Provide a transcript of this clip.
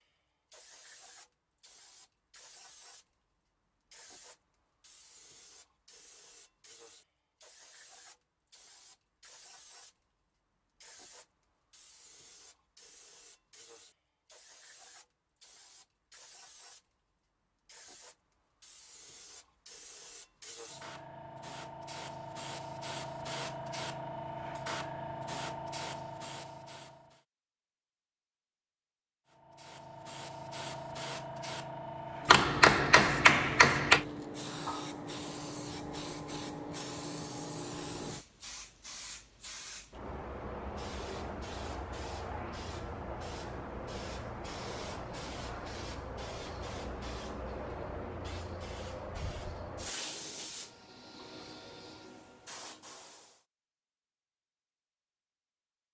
(no speech)